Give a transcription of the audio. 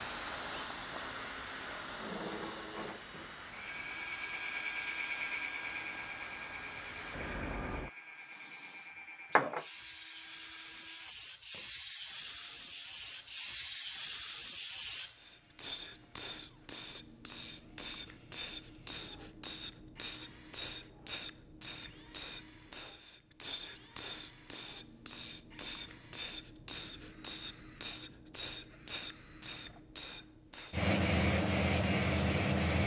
(no speech)